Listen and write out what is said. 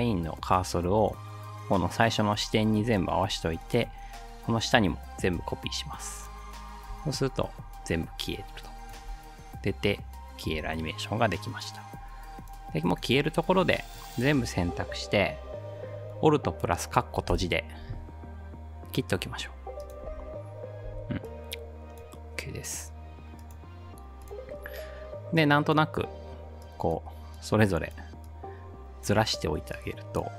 メインのカーソルをこの最初の視点に全部合わせておいて、この下にも全部コピーします。そうすると全部消えると。出て消えるアニメーションができました。でもう消えるところで全部選択して、Alt+カッコ閉じで切っておきましょう。OK です。で、なんとなく、こう、それぞれずらしておいてあげると、